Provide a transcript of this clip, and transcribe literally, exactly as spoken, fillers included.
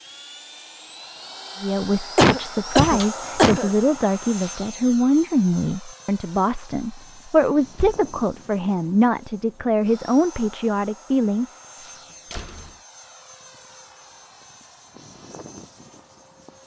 Yet with such surprise that the little darky looked at her wonderingly. Turned to Boston, for it was difficult for him not to declare his own patriotic feelings.